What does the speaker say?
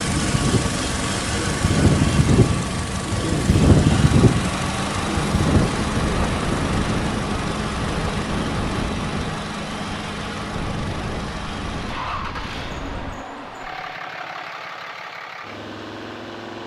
(no speech)